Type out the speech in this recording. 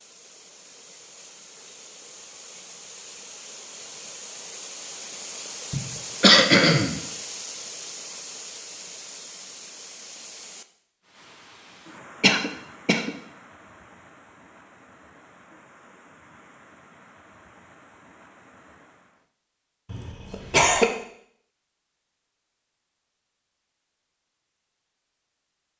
(no speech)